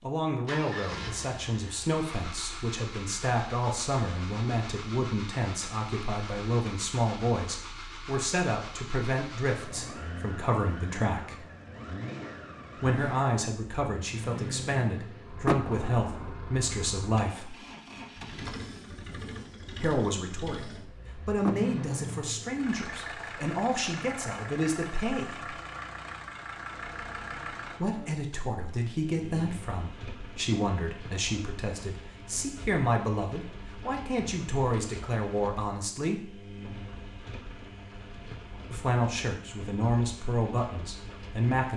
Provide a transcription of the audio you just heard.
Along the railroad, the sections of snow fence, which had been stacked all summer in romantic wooden tents occupied by roving small boys, were set up to prevent drifts from covering the track. When her eyes had recovered, she felt expanded, drunk with health, mistress of life. Carol was retorting, "But a maid does it for strangers, and all she gets out of it is the pay." What editorial did he get that from? She wondered as she protested. "See here, my beloved, why can't you Tories declare war honestly?" Flannel shirts with enormous pearl buttons and